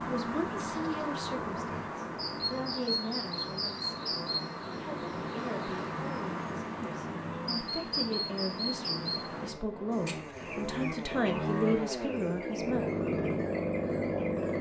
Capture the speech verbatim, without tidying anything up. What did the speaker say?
There's one singular circumstance. Thénardier's manners were not singular. He had the air of his affecting an air of mystery. He spoke low. From time to time, he laid his finger on his mouth.